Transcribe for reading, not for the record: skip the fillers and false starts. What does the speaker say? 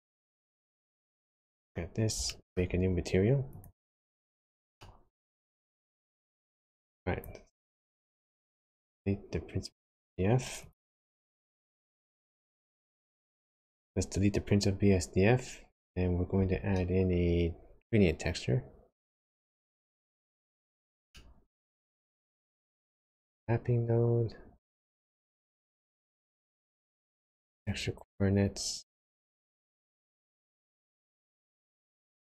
At this, make a new material. Right. Delete the principal BSDF. Let's delete the principal BSDF, and we're going to add in a gradient texture. Mapping node. Texture coordinates.